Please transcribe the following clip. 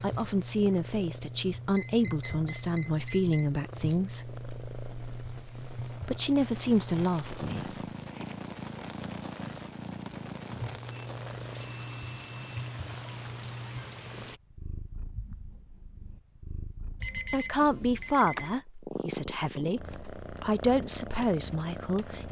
I often see in her face that she is unable to understand my feeling about things. But she never seems to laugh at me. "I can't be father," he said heavily. "I don't suppose, Michael,